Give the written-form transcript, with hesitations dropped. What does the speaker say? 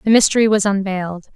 The mystery was unveiled.